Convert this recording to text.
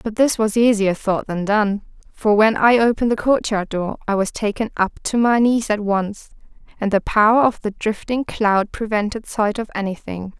But this was easier thought than done, for when I opened the courtyard door, I was taken up to my knees at once, and the power of the drifting cloud prevented sight of anything.